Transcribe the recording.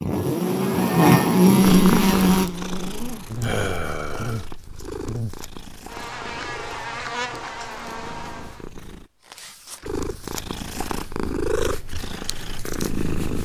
(no speech)